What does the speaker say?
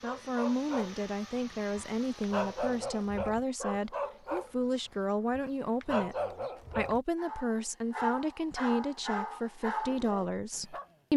Not for a moment did I think there was anything in the purse till my brother said, "You foolish girl, why don't you open it?" I opened the purse and found it contained a check for $50.